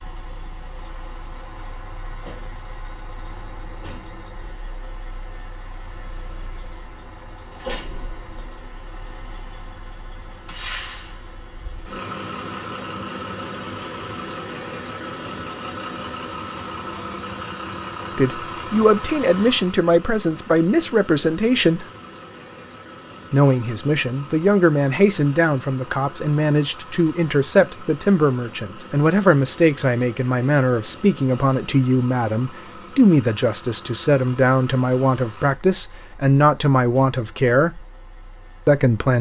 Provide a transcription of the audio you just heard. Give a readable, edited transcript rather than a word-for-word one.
You obtain admission to my presence by misrepresentation. Knowing his mission, the younger man hastened down from the copse and managed to intercept the timber merchant. And whatever mistakes I make in my manner of speaking upon it to you, madam, do me the justice to set 'em down to my want of practice, and not to my want of care. Second plan